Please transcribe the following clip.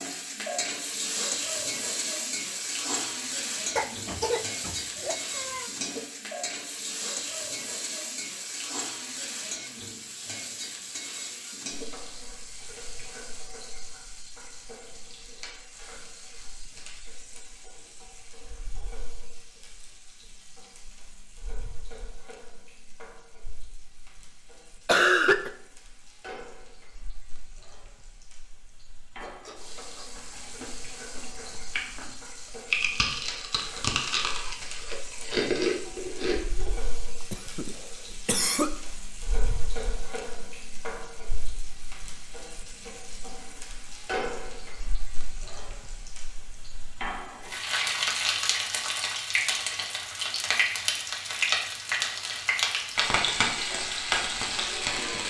(no speech)